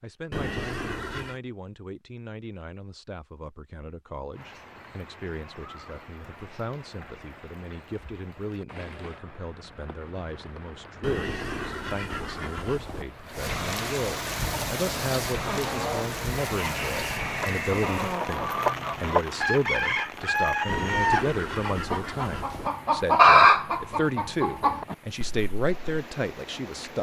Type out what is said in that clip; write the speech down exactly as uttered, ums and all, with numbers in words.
I spent my time from eighteen ninety-one to eighteen ninety-nine on the staff of Upper Canada College, an experience which has left me with a profound sympathy for the many gifted and brilliant men who are compelled to spend their lives in the most dreary, most thankless, and the worst paid profession in the world. I thus have what the business world can never enjoy, an ability to think, and what is still better, to stop thinking altogether for months at a time, said Jen, at thirty-two, and she stayed right there tight like she was stuck.